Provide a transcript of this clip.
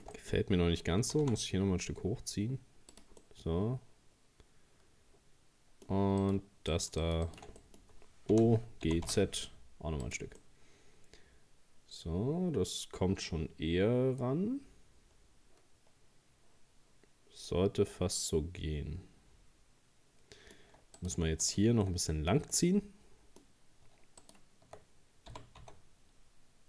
Gefällt mir noch nicht ganz so. Muss ich hier nochmal ein Stück hochziehen. So. Und das da O, G, Z auch nochmal ein Stück. So, das kommt schon eher ran. Sollte fast so gehen. Müssen wir jetzt hier noch ein bisschen lang ziehen.